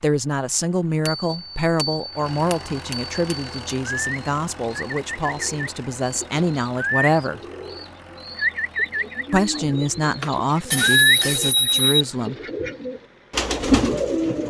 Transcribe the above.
There is not a single miracle, parable, or moral teaching attributed to Jesus in the Gospels of which Paul seems to possess any knowledge whatever. The question is not how often Jesus visited Jerusalem.